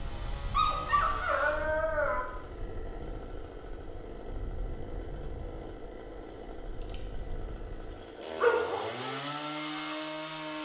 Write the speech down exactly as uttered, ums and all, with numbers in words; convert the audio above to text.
(no speech)